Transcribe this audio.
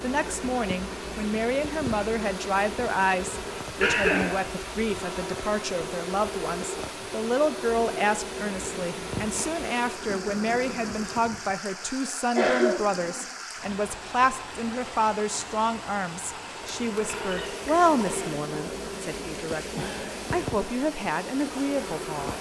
The next morning, when Mary and her mother had dried their eyes, which had been wet with grief at the departure of their loved ones, the little girl asked earnestly, and soon after, when Mary had been hugged by her 2 sunburned brothers and was clasped in her father's strong arms, she whispered, "Well, Miss Moreland," said he directly, "I hope you have had an agreeable ball."